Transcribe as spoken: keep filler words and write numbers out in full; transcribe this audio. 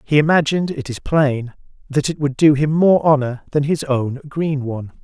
He imagined, it is plain, that it would do him more honour than his own green one.